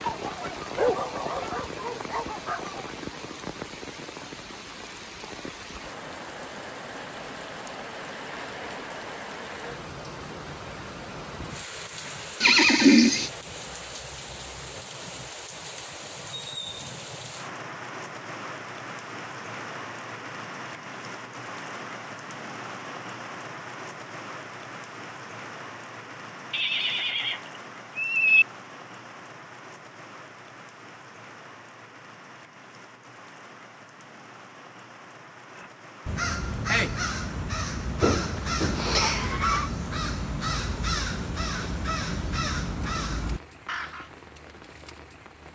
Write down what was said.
(no speech)